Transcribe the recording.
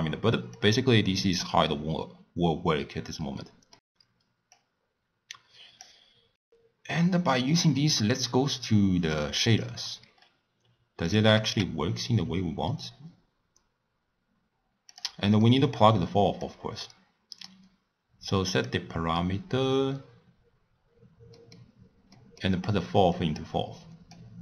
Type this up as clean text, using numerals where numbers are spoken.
but basically this is how it will work at this moment. And by using this, let's go to the shaders. Does it actually work in the way we want? And we need to plug the fall off, of course. So set the parameter and put the fall off into fall off.